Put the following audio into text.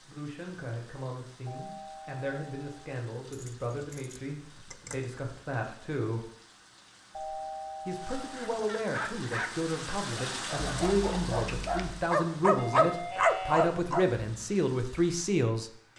Guru Shankar had come on the scene, and there had been the scandals with his brother Dmitri. They discussed that, too. He's perfectly well aware, too, that Fyodor Pavlovich had a big envelope with 3,000 rubles in it, tied up with ribbon and sealed with 3 seals.